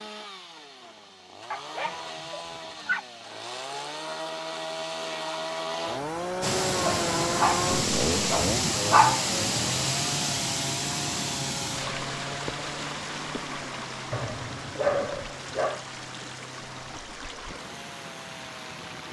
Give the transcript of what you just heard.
(no speech)